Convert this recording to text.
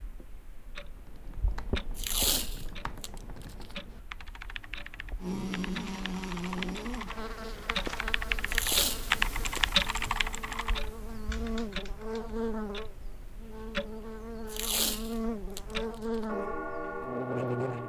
(no speech)